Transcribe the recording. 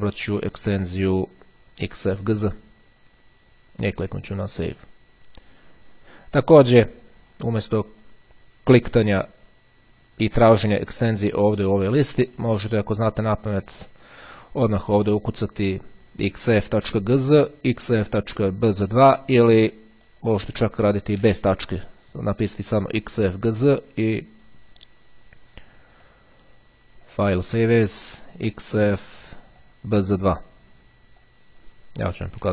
ću ekstenziju xfgz i kliknut ću na save. Također, umjesto kliktanja i traženja ekstenzije ovdje u ovoj listi, možete, ako znate napamet, odmah ovdje ukucati xf.gz, xf.bz2 ili možete čak raditi bez tačke, napisati samo xfgz i file save as xfbz2. Ja ću vam pokazati